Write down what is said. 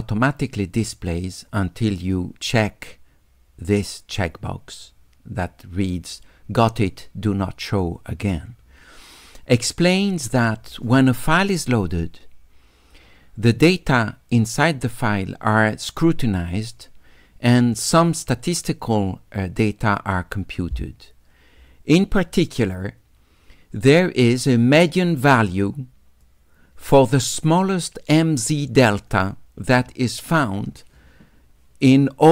automatically displays until you check this checkbox that reads "Got it, do not show again." Explains that when a file is loaded, the data inside the file are scrutinized and some statistical data are computed. In particular, there is a median value for the smallest MZ delta that is found in all